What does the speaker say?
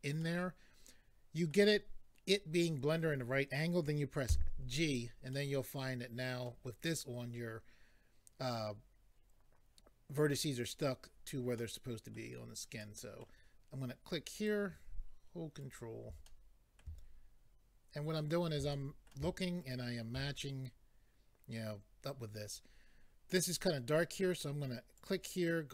in there. You get it being blender in the right angle, then you press G, and then you'll find that now with this on, your vertices are stuck to where they're supposed to be on the skin. So I'm going to click here, hold Control, and what I'm doing is I'm looking and I am matching, you know, up with this. This is kind of dark here, so I'm going to click here,